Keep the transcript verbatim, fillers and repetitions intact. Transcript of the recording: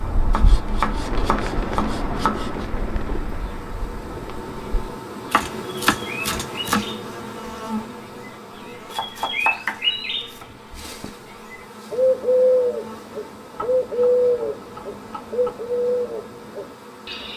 (no speech)